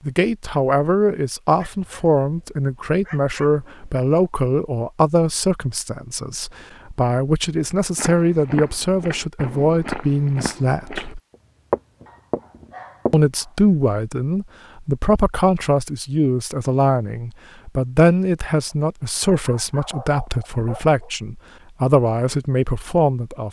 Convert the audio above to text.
The gate, however, is often formed in a great measure by local or other circumstances, by which it is necessary that the observer should avoid being misled. Units do widen, the proper contrast is used as a lining, but then it has not a surface much adapted for reflection, otherwise it may perform that of